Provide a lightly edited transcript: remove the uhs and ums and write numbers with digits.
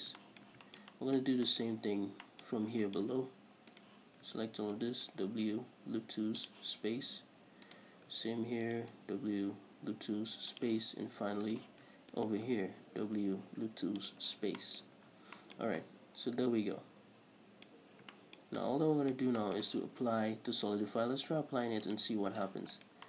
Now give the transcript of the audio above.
We're going to do the same thing from here below. Select on this, W Bluetooth space, same here, W Bluetooth space, and finally over here, W Bluetooth space. Alright, so there we go. Now all that we're going to do now is to solidify. Let's try applying it and see what happens.